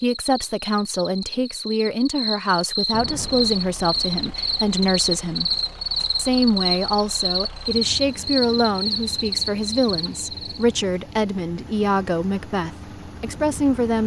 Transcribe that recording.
He accepts the counsel and takes Lear into her house without disclosing herself to him and nurses him. Same way, also, it is Shakespeare alone who speaks for his villains, Richard, Edmund, Iago, Macbeth, expressing for them